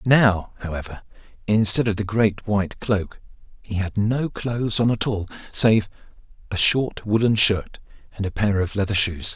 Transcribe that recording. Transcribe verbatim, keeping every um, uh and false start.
Now, however, instead of the great white cloak, he had no clothes on at all, save a short woolen shirt and a pair of leather shoes.